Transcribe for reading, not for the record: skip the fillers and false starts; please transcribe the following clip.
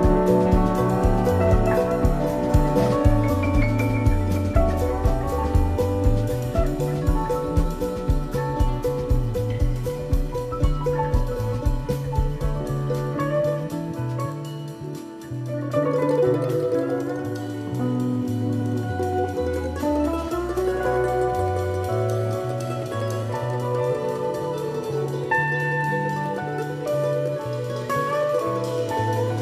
(no speech)